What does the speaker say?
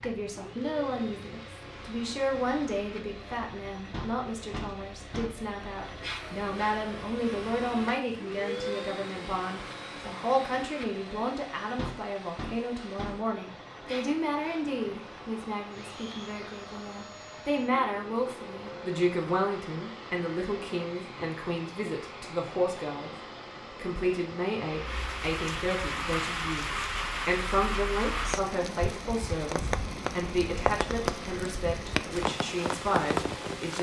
Give yourself no uneasiness. To be sure, one day the big fat man, not Mr. Chalmers, did snap out, "No, madam, only the Lord Almighty can guarantee a government bond. The whole country may be blown to atoms by a volcano tomorrow morning." "They do matter indeed," Miss Maggie was speaking very gravely now. "They matter woefully." The Duke of Wellington and the little King's and Queen's visit to the Horse Guards, completed May 8, 1830, voted youth, and from the length of her faithful service and the attachment and respect which she inspired, is